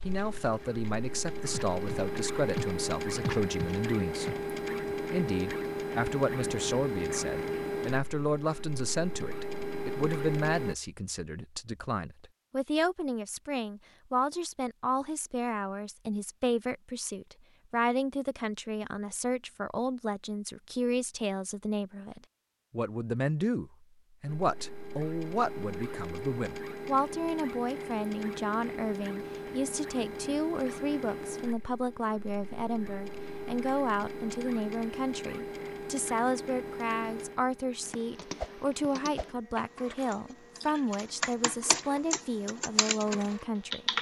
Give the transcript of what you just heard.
He now felt that he might accept the stall without discredit to himself as a clergyman in doing so. Indeed, after what Mr. Sowerby had said, and after Lord Lufton's assent to it, it would have been madness, he considered, to decline it. With the opening of spring, Walter spent all his spare hours in his favorite pursuit, riding through the country on a search for old legends or curious tales of the neighborhood. What would the men do? And what would become of the women? Walter and a boy friend named John Irving used to take 2 or 3 books from the public library of Edinburgh and go out into the neighboring country, to Salisbury Crags, Arthur's Seat, or to a height called Blackford Hill, from which there was a splendid view of the lowland country.